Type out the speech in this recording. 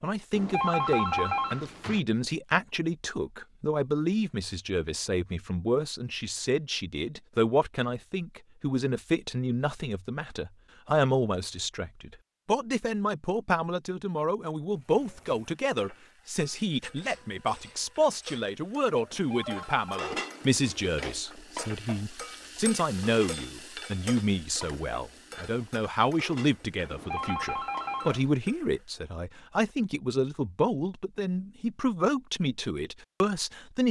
When I think of my danger and the freedoms he actually took, though I believe Mrs. Jervis saved me from worse, and she said she did, though what can I think, who was in a fit and knew nothing of the matter? I am almost distracted. But defend my poor Pamela till tomorrow, and we will both go together, says he. Let me but expostulate a word or two with you, Pamela. Mrs. Jervis, said he, since I know you, and you me so well, I don't know how we shall live together for the future. But he would hear it, said I. I think it was a little bold, but then he provoked me to it, worse than